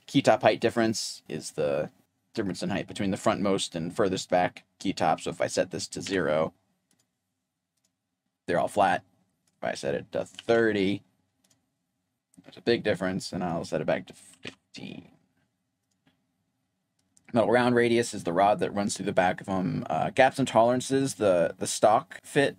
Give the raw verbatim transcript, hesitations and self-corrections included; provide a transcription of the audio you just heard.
key-top height difference is the difference in height between the frontmost and furthest back key-top. So if I set this to zero, they're all flat. If I set it to thirty, there's a big difference, and I'll set it back to fifteen. Metal round radius is the rod that runs through the back of them. Uh, gaps and tolerances, the, the stock fit